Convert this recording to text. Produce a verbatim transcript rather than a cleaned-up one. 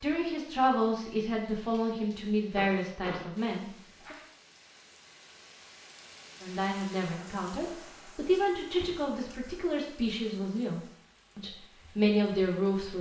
During his travels, it had befallen him to meet various types of men, and I had never encountered, but even to Chichikov this particular species was new. Many of their roofs were